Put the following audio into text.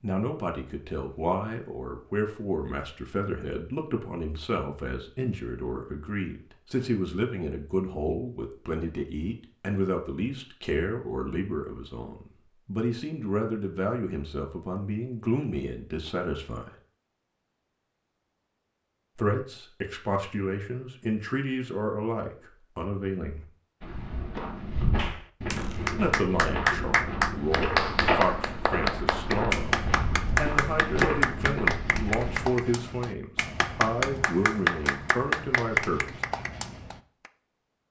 Now nobody could tell why or wherefore Master Featherhead looked upon himself as injured or aggrieved, since he was living in a good hole with plenty to eat, and without the least care or labor of his own. But he seemed rather to value himself upon being gloomy and dissatisfied. Threats, expostulations, entreaties are alike unavailing. Let the lion charge, roar, Fox Francis snarl, and the hydra-headed Kenwin launch forth his flames. I will remain firm to my purpose.